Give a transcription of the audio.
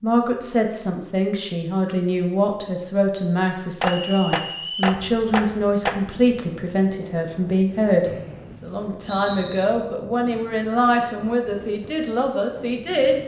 Margaret said something, she hardly knew what, her throat and mouth were so dry, and the children's noise completely prevented her from being heard. "It was a long time ago, but when he were in life and with us he did love us, he did.